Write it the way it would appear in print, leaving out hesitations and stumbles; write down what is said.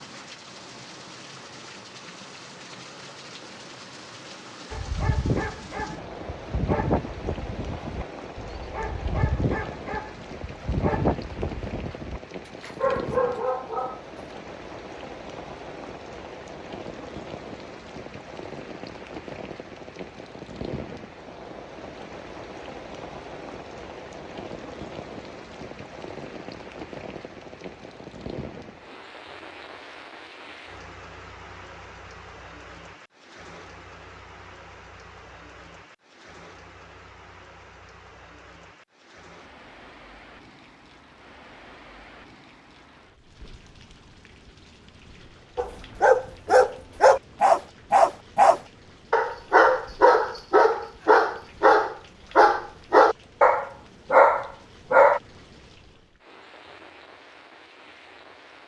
(no speech)